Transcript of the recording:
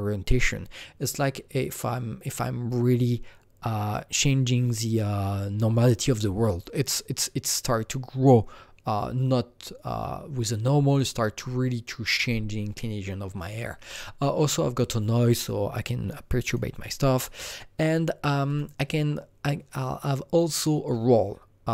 orientation. It's like if I'm really changing the normality of the world. It's start to grow, not with a normal, start to really change the inclination of my hair. Also, I've got a noise, so I can perturbate my stuff, and I've also a roll.